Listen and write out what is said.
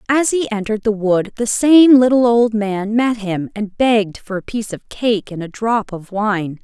As he entered the wood, the same little old man met him and begged for a piece of cake and a drop of wine.